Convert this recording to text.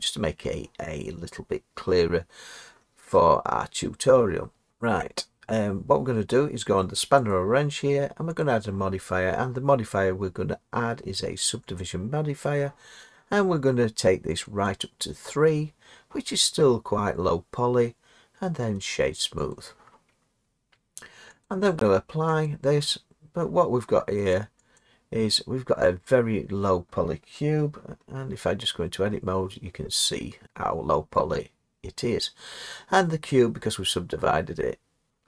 just to make it a little bit clearer for our tutorial. Right, what we're going to do is go on the spanner or wrench here, and we're going to add a modifier, and the modifier we're going to add is a subdivision modifier, and we're going to take this right up to 3, which is still quite low poly, and then shade smooth. And then we're going to apply this, but what we've got here is we've got a very low poly cube, and if I just go into edit mode, you can see how low poly it is. And the cube, because we've subdivided it,